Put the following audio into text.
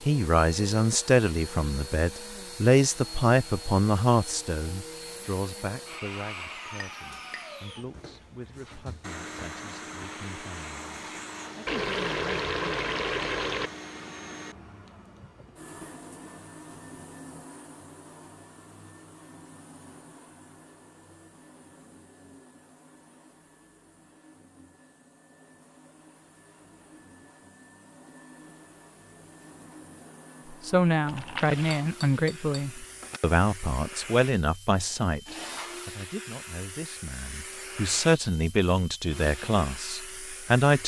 He rises unsteadily from the bed, lays the pipe upon the hearthstone, draws back the ragged curtain, and looks with repugnance at his three companions. "So now," cried Nan ungratefully, "of our parts well enough by sight, but I did not know this man, who certainly belonged to their class, and I